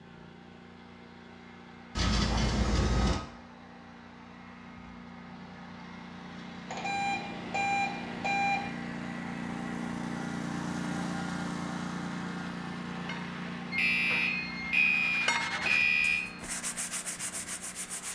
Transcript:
(no speech)